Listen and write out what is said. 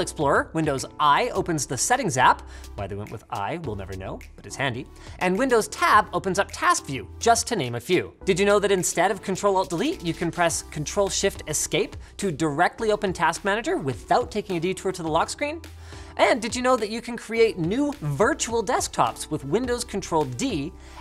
Explorer, Windows I opens the Settings app. Why they went with I, we'll never know, but it's handy. And Windows Tab opens up Task View, just to name a few. Did you know that instead of Control-Alt-Delete, you can press Control-Shift-Escape to directly open Task Manager without taking a detour to the lock screen? And did you know that you can create new virtual desktops with Windows Control-D